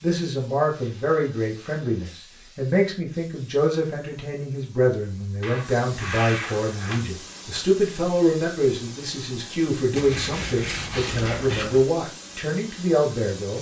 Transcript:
This is a mark of very great friendliness, and makes me think of Joseph entertaining his brethren when they went down to buy corn in Egypt. The stupid fellow remembers that this is his cue for doing something, but cannot remember what. Turning to the albergo